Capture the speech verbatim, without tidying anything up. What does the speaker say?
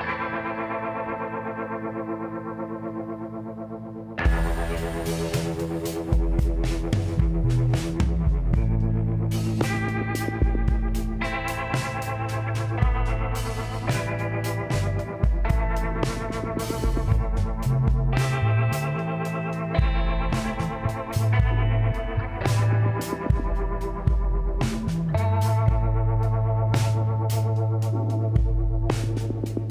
(no speech)